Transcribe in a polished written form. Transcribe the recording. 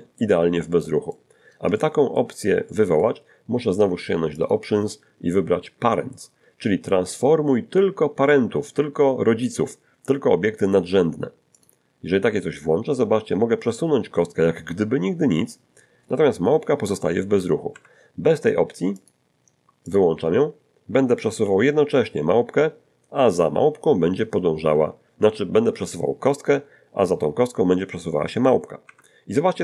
idealnie w bezruchu. Aby taką opcję wywołać, muszę znowu sięgnąć do Options i wybrać Parents, czyli transformuj tylko parentów, tylko rodziców, tylko obiekty nadrzędne. Jeżeli takie coś włączę, zobaczcie, mogę przesunąć kostkę jak gdyby nigdy nic, natomiast małpka pozostaje w bezruchu. Bez tej opcji wyłączam ją, będę przesuwał jednocześnie małpkę, a za małpką będzie podążała, będę przesuwał kostkę, a za tą kostką będzie przesuwała się małpka. I zobaczcie,